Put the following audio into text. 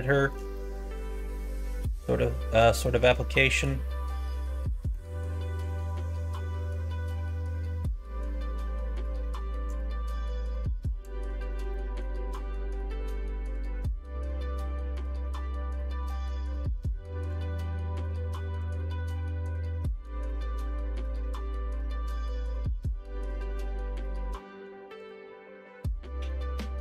her sort of application.